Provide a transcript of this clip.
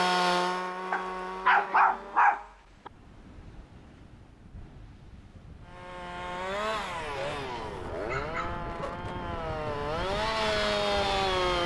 (no speech)